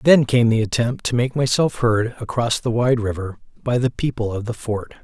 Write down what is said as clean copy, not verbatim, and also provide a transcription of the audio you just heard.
Then came the attempt to make myself heard across the wide river by the people of the fort.